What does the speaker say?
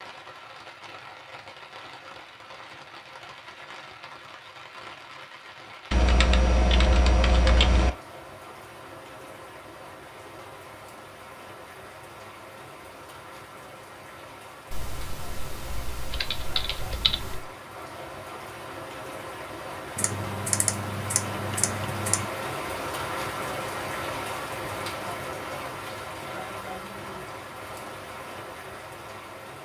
(no speech)